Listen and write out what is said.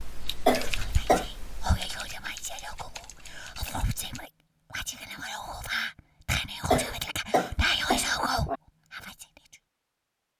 (no speech)